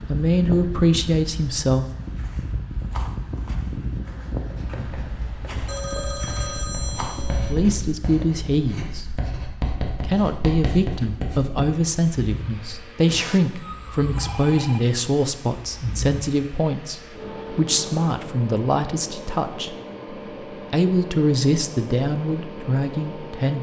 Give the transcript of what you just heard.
A man who appreciates himself at least as good as he is cannot be a victim of oversensitiveness. They shrink from exposing their sore spots and sensitive points, which smart from the lightest touch, able to resist the downward dragging tension